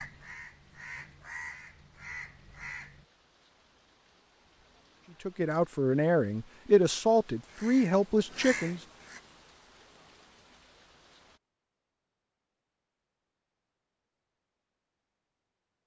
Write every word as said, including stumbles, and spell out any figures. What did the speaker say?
She took it out for an airing. It assaulted three helpless chickens.